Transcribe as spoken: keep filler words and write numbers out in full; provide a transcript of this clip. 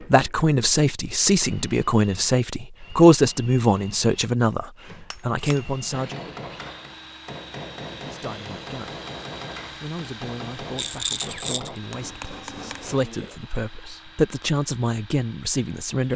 That coin of safety, ceasing to be a coin of safety, caused us to move on in search of another, and I came upon Sergeant his dynamite gun. When I was a boy, I fought battles of fought in waste places, selected for the purpose, that the chance of my again receiving the surrender